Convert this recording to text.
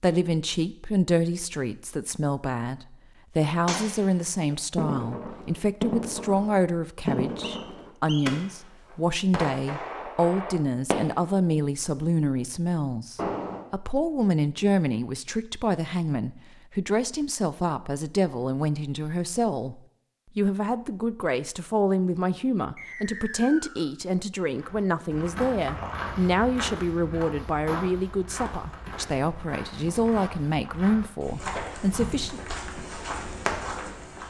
They live in cheap and dirty streets that smell bad. Their houses are in the same style, infected with strong odour of cabbage, onions, washing day, old dinners and other merely sublunary smells. A poor woman in Germany was tricked by the hangman, who dressed himself up as a devil and went into her cell. "You have had the good grace to fall in with my humour, and to pretend to eat and to drink when nothing was there. Now you shall be rewarded by a really good supper." Which they operated is all I can make room for, and sufficient